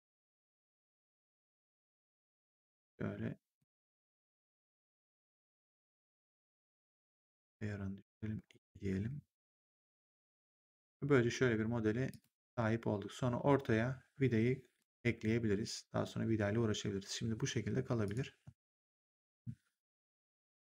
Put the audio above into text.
Şöyle ayarını düşürelim. 2 diyelim. Böylece şöyle bir modele sahip olduk. Sonra ortaya vidayı ekleyebiliriz. Daha sonra vidayla uğraşabiliriz. Şimdi bu şekilde kalabilir.